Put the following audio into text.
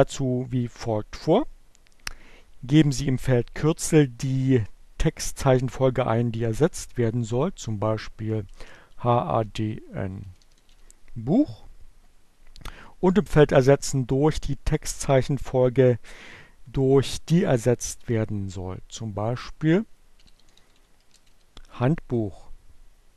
dazu wie folgt vor. Geben Sie im Feld Kürzel die Textzeichenfolge ein, die ersetzt werden soll, zum Beispiel HADN Buch. Und im Feld Ersetzen durch die Textzeichenfolge, durch die ersetzt werden soll, zum Beispiel Handbuch.